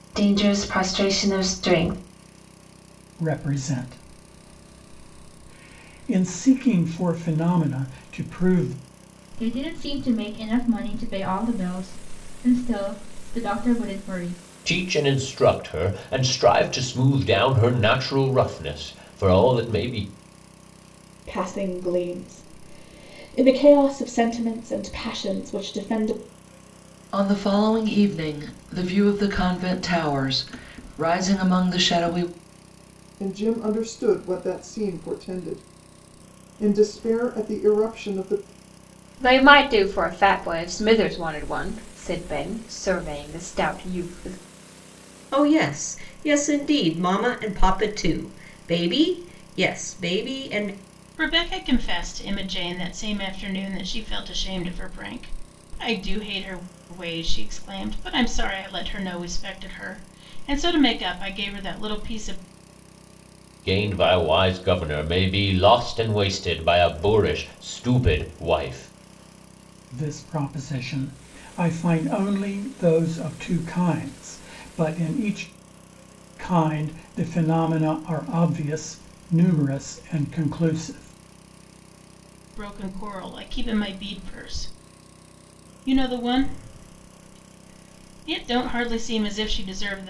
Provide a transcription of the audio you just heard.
Dangerous prostration of strength. Represent. In seeking for phenomena to prove they didn't seem to make enough money to pay all the bills, and still, the doctor wouldn't worry. Teach and instruct her, and strive to smooth down her natural roughness, for all that may be passing gleams. In the chaos of sentiments and passions which defend. On the following evening, the view of the convent towers, rising among the shadowy. And Jim understood what that scene portended. In despair at the eruption of the. They might do for a fat boy if Smithers wanted one, said Ben, surveying the stout youth with. Oh, yes. Yes, indeed, Mama and Papa, too. Baby? Yes, Baby and... Rebecca confessed to Emma Jane that same afternoon that she felt ashamed of her prank. I do hate her ways, she exclaimed, but I'm sorry I let her know we suspected her. And so to make up, I gave her that little piece of... gained by a wise governor may be lost and wasted by a boorish, stupid wife. This proposition I find only those of two kinds, but in each kind the phenomena are obvious, numerous, and conclusive. Broken coral I keep in my bead purse. You know the one? It don't hardly seem as if she deserved